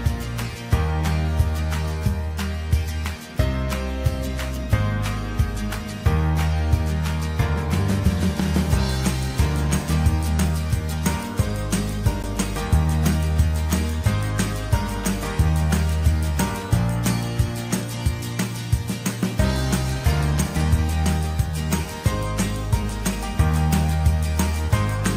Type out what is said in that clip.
(no speech)